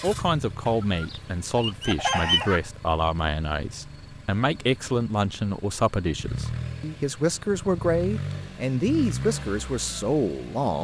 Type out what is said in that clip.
All kinds of cold meat and solid fish may be dressed a la mayonnaise and make excellent luncheon or supper dishes. His whiskers were grey, and these whiskers were so long